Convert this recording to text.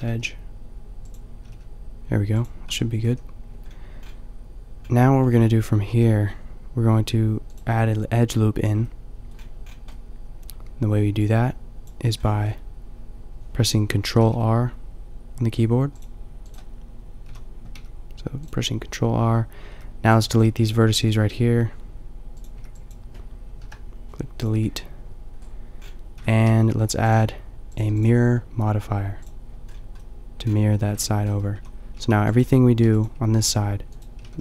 edge. There we go. Should be good. Now what we're going to do from here, we're going to add an edge loop in. The way we do that is by pressing Ctrl R on the keyboard. So pressing Ctrl R. Now let's delete these vertices right here. Click delete. And let's add a mirror modifier to mirror that side over. So now everything we do on this side